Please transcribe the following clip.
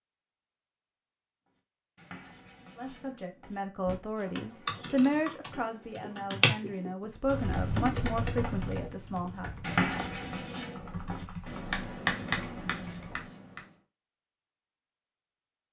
Less subject to medical authority, the marriage of Crosby and Alexandrina was spoken of much more frequently at the small house.